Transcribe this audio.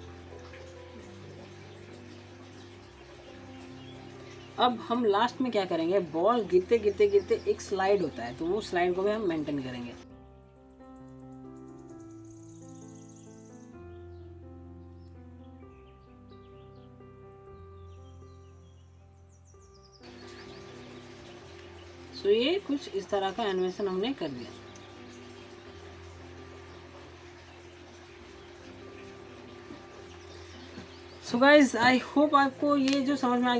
अब हम लास्ट में क्या करेंगे, बॉल गिरते गिरते गिरते एक स्लाइड होता है, तो वो स्लाइड को भी हम मेंटेन करेंगे। तो ये कुछ इस तरह का एनिमेशन हमने कर दिया। सो गाइज आई होप आपको ये जो समझ में आ